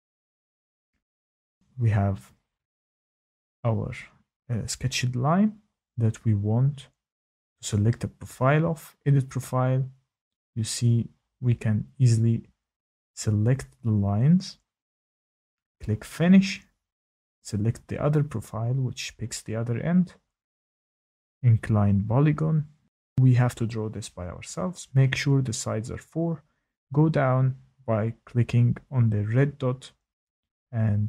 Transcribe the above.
we have our sketched line that we want to select a profile of. Edit profile. You see we can easily select the lines, click finish, select the other profile which picks the other end, incline polygon. We have to draw this by ourselves. Make sure the sides are 4. Go down by clicking on the red dot and